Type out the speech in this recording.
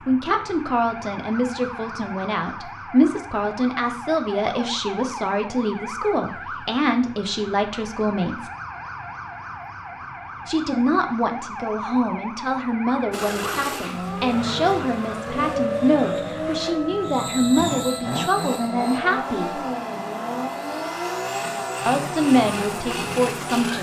When Captain Carlton and Mr. Fulton went out, Mrs. Carlton asked Sylvia if she was sorry to leave the school and if she liked her schoolmates. She did not want to go home and tell her mother what had happened and show her Miss Patten's note, for she knew that her mother would be troubled and unhappy. Us the men will take Fort Sumter